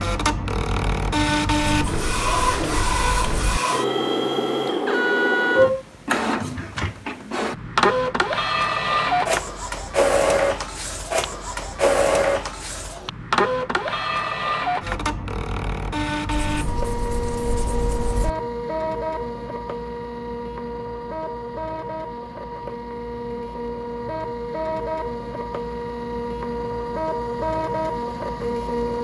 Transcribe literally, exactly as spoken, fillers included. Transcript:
(no speech)